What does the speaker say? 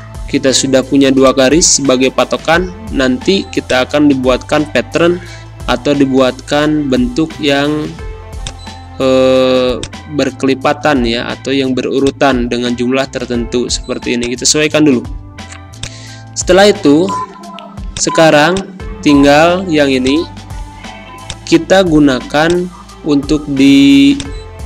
kita sudah punya 2 garis sebagai patokan, nanti kita akan dibuatkan pattern atau dibuatkan bentuk yang berkelipatan ya, atau yang berurutan dengan jumlah tertentu seperti ini. Kita sesuaikan dulu. Setelah itu sekarang tinggal yang ini kita gunakan untuk di